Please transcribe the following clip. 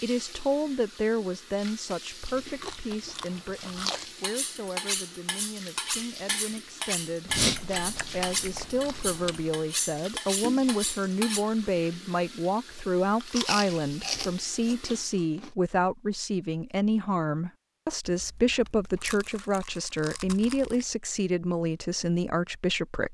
It is told that there was then such perfect peace in Britain, wheresoever the dominion of King Edwin extended, that, as is still proverbially said, a woman with her newborn babe might walk throughout the island from sea to sea without receiving any harm. Augustus, Bishop of the Church of Rochester, immediately succeeded Mellitus in the archbishopric.